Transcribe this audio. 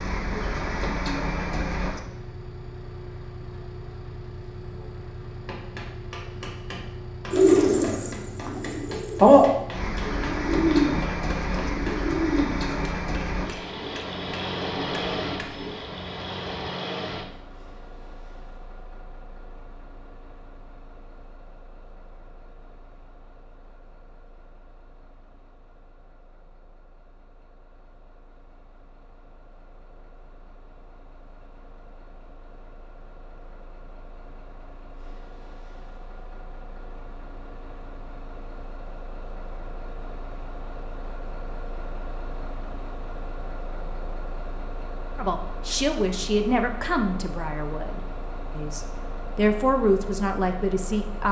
Oh! She'll wish she had never come to Briarwood. Therefore Ruth was not likely to see